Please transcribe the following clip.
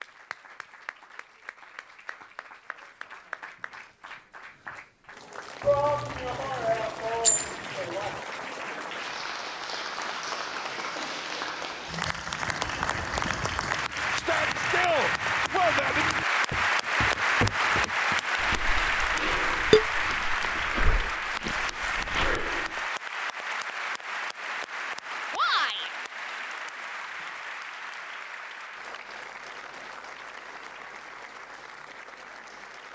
Stand still! Well done! Why?